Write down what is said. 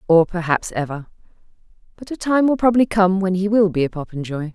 or perhaps ever. But a time will probably come when he will be a Popenjoy.